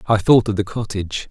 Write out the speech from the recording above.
I thought of the cottage.